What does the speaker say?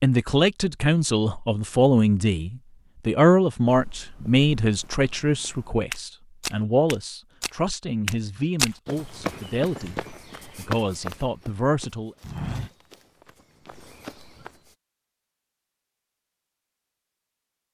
In the collected council of the following day, the Earl of March made his treacherous request, and Wallace, trusting his vehement oaths of fidelity, because he thought the versatile